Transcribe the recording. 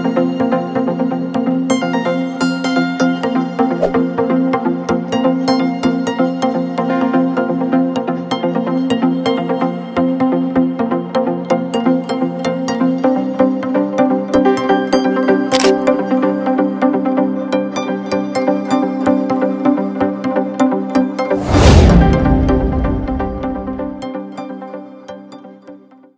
(no speech)